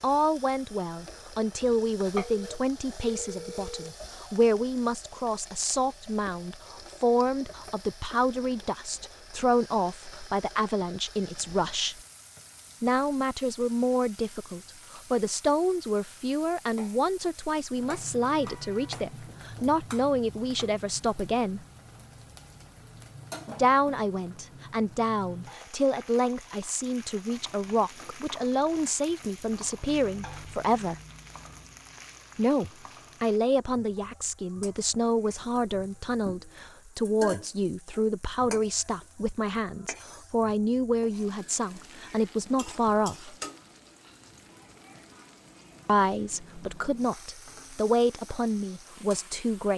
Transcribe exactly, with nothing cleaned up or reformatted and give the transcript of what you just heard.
All went well until we were within twenty paces of the bottom, where we must cross a soft mound formed of the powdery dust thrown off by the avalanche in its rush. Now matters were more difficult, for the stones were fewer, and once or twice we must slide to reach there, not knowing if we should ever stop again. Down I went, and down, till at length I seemed to reach a rock which alone saved me from disappearing forever. No, I lay upon the yak skin where the snow was harder and tunneled towards you through the powdery stuff with my hands, for I knew where you had sunk, and it was not far off. Rise, but could not. The weight upon me was too great.